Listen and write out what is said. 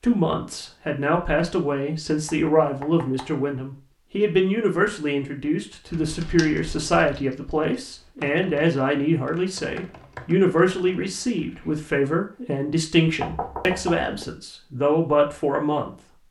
2 months had now passed away since the arrival of Mr. Wyndham. He had been universally introduced to the superior society of the place, and, as I need hardly say, universally received with favor and distinction, of absence, though but for a month.